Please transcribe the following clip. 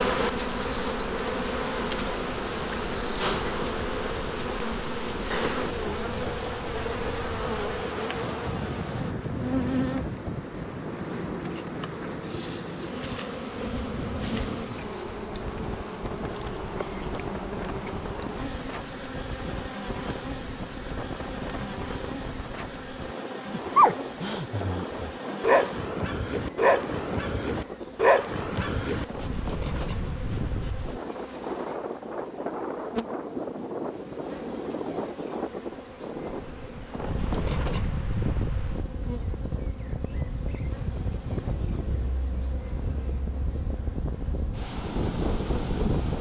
(no speech)